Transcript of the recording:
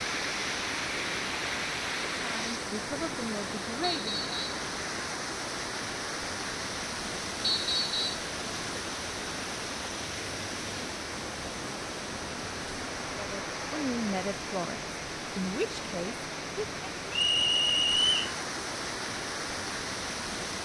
Mikrofonum oldu. Buraydı. Netted Florence, in which case